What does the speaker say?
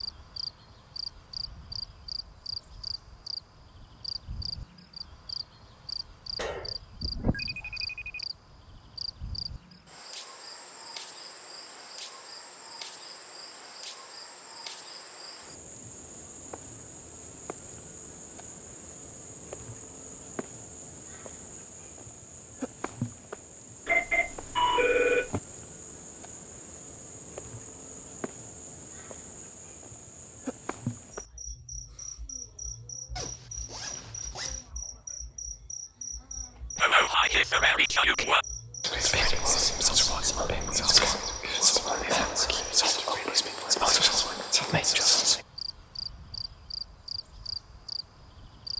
(no speech)